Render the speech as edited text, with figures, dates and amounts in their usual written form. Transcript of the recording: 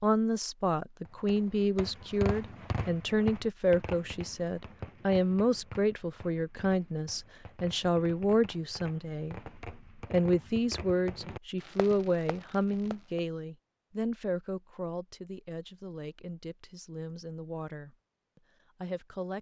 On the spot the queen bee was cured, and turning to Ferko she said, "I am most grateful for your kindness, and shall reward you some day." And with these words she flew away, humming gaily. Then Ferko crawled to the edge of the lake and dipped his limbs in the water. "I have collected